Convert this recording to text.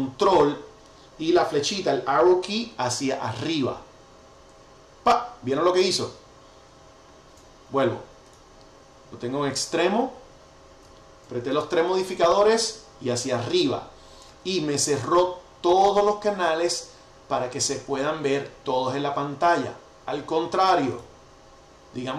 control y la flechita, el arrow key, hacia arriba. ¡Pa! ¿Vieron lo que hizo? Vuelvo. Lo tengo en extremo. Apreté los 3 modificadores y hacia arriba. Y me cerró todos los canales para que se puedan ver todos en la pantalla. Al contrario, digamos